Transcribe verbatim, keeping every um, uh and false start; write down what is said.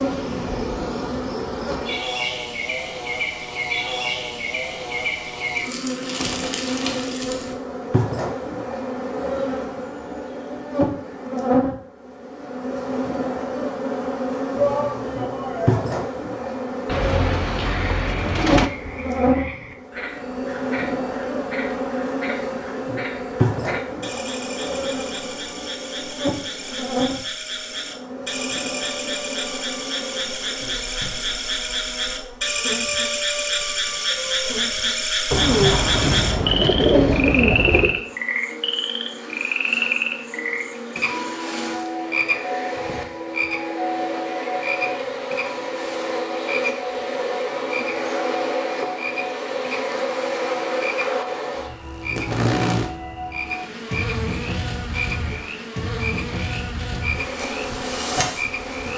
(no speech)